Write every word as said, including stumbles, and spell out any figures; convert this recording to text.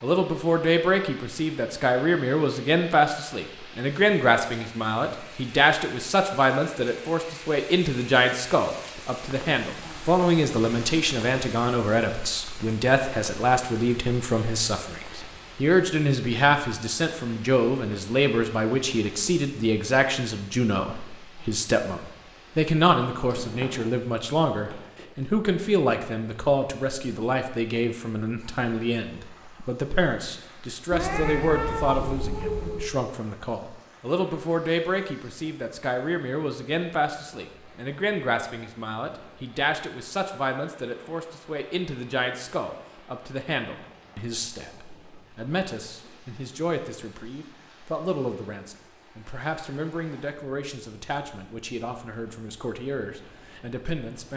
A little before daybreak he perceived that Skrymir was again fast asleep, and again grasping his mallet, he dashed it with such violence that it forced its way into the giant's skull, up to the handle. Following is the lamentation of Antigone over Oedipus, when death has at last relieved him from his sufferings. He urged in his behalf his descent from Jove, and his labours by which he had exceeded the exactions of Juno, his stepmother. They cannot in the course of nature live much longer, and who can feel like them the call to rescue the life they gave from an untimely end? But the parents, distressed though they were at the thought of losing him, shrunk from the call. A little before daybreak he perceived that Skrymir was again fast asleep, and again grasping his mallet, he dashed it with such violence that it forced its way into the giant's skull, up to the handle, in his stead. Admetus, in his joy at this reprieve, thought little of the ransom, and perhaps remembering the declarations of attachment which he had often heard from his courtiers and dependents,